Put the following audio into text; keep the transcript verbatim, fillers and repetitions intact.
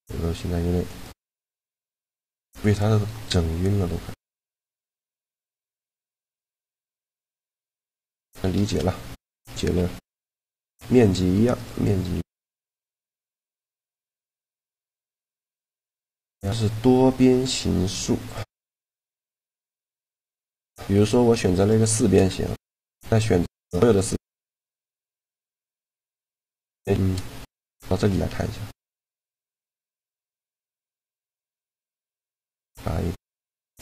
然后现在有点被他的整晕了，都快。那理解了，解了，面积一样，面积。它是多边形数，比如说我选择了一个四边形，再选择所有的四，嗯，到这里来看一下，把一